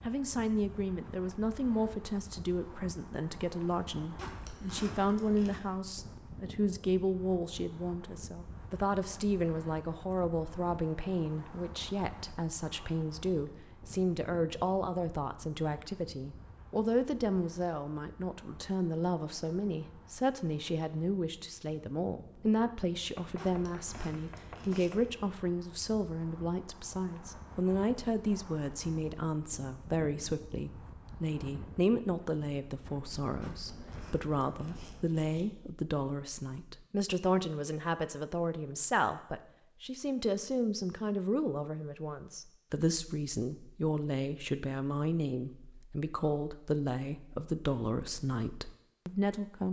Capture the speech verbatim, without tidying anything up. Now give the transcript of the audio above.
Having signed the agreement, there was nothing more for Tess to do at present than to get a lodging, and she found one in the house at whose gable wall she had warmed herself. The thought of Stephen was like a horrible throbbing pain, which yet, as such pains do, seemed to urge all other thoughts into activity. Although the demoiselle might not return the love of so many, certainly she had no wish to slay them all. In that place she offered their mass penny, and gave rich offerings of silver and of light besides. When the knight heard these words, he made answer very swiftly, "Lady, name it not the Lay of the Four Sorrows, but rather the Lay of the Dolorous Knight." Mister Thornton was in habits of authority himself, but she seemed to assume some kind of rule over him at once. "For this reason your lay should bear my name, and be called the Lay of the Dolorous Knight." Nettlecombe